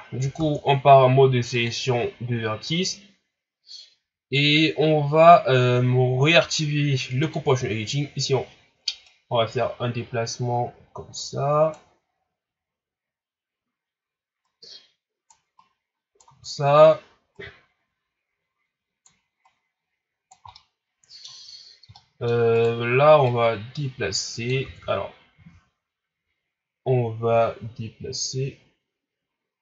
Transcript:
Du coup, on part en mode de sélection de vertice. Et on va réactiver le composition editing. Ici, on va faire un déplacement comme ça. Comme ça. Là, on va déplacer. Alors, on va déplacer